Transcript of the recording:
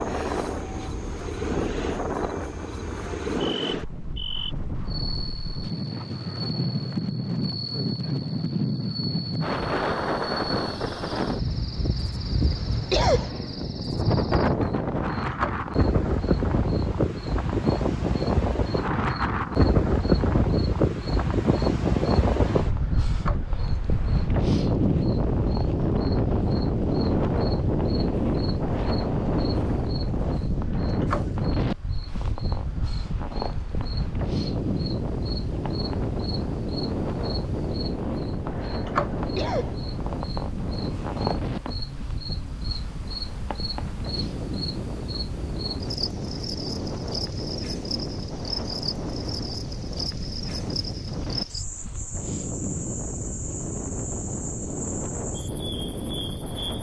(no speech)